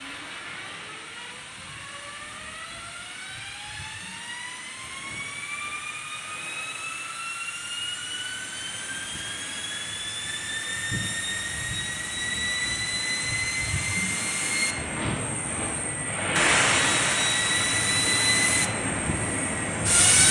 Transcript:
(no speech)